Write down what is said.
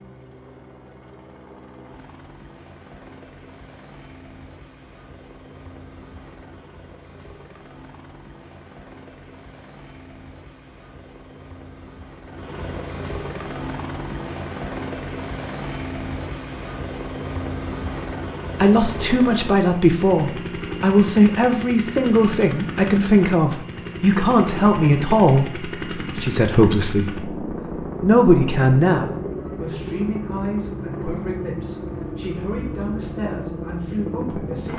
I lost too much by that before. I will say every single thing I can think of. You can't help me at all, she said hopelessly. Nobody can now. With streaming eyes and quivering lips, she hurried down the stairs and threw open the